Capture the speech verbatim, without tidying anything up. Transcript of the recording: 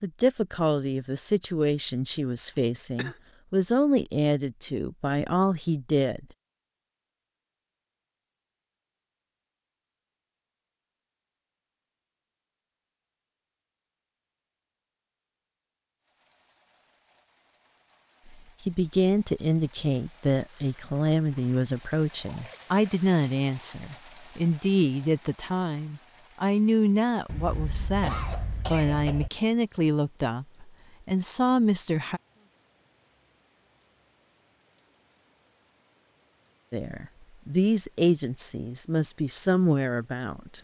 The difficulty of the situation she was facing was only added to by all he did. He began to indicate that a calamity was approaching. I did not answer. Indeed, at the time, I knew not what was said, but I mechanically looked up and saw Mister Har- there. These agencies must be somewhere about.